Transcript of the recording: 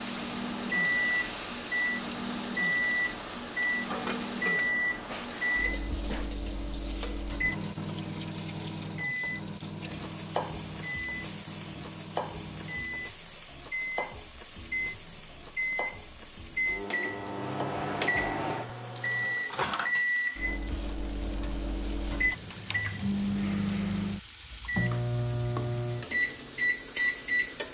(no speech)